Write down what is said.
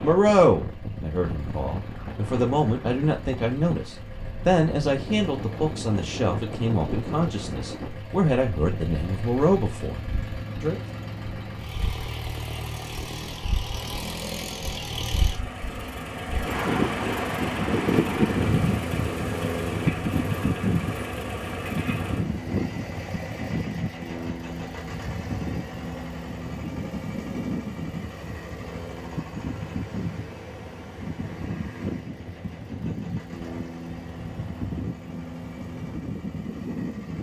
"Moreau!" I heard him call, but for the moment I do not think I noticed. Then, as I handled the books on the shelf, it came up in consciousness. Where had I heard the name of Moreau before? Drake?